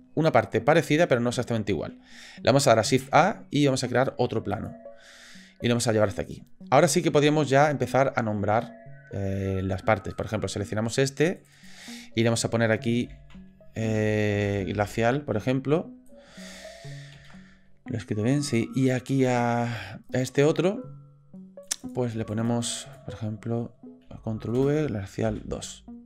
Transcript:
una parte parecida, pero no exactamente igual. Le vamos a dar a Shift A y vamos a crear otro plano. Y lo vamos a llevar hasta aquí. Ahora sí que podríamos ya empezar a nombrar las partes. Por ejemplo, seleccionamos este y le vamos a poner aquí glacial, por ejemplo. Lo he escrito bien, sí. Y aquí a este otro, pues le ponemos, por ejemplo, Control V, glacial 2.